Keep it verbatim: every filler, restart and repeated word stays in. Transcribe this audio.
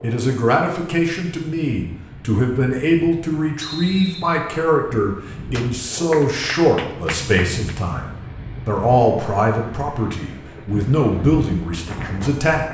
It is a gratification to me to have been able to retrieve my character in so short a space of time. They're all private property, with no building restrictions attached.